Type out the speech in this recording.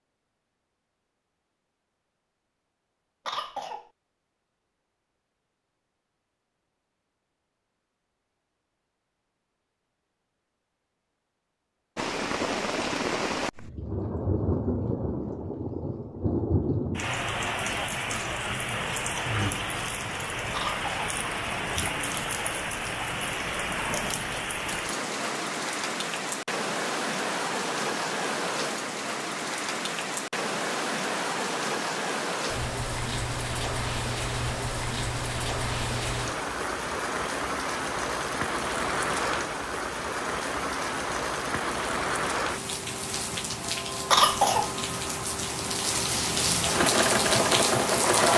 (no speech)